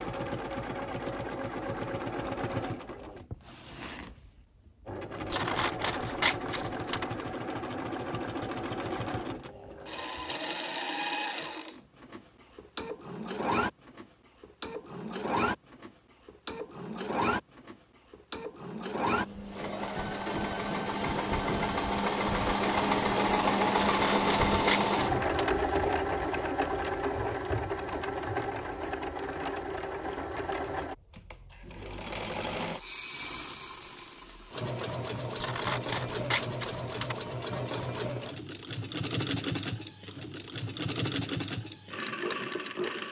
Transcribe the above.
(no speech)